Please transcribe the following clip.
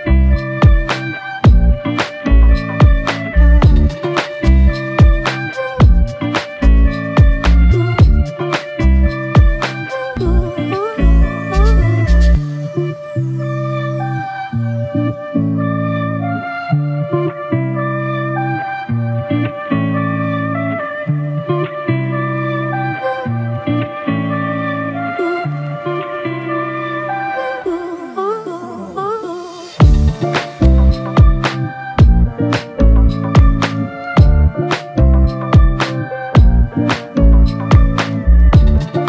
(no speech)